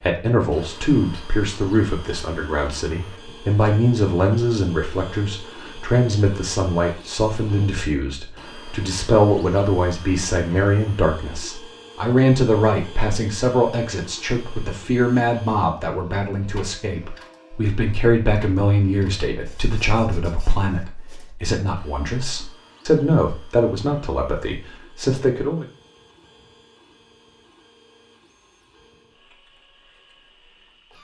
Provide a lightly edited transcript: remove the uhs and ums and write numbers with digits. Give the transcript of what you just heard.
At intervals, tubes pierce the roof of this underground city, and by means of lenses and reflectors, transmit the sunlight softened and diffused, to dispel what would otherwise be Cimmerian darkness. I ran to the right, passing several exits choked with the fear-mad mob that were battling to escape. We've been carried back 1,000,000 years, David, to the childhood of a planet. Is it not wondrous? I said no, that it was not telepathy, since they could only...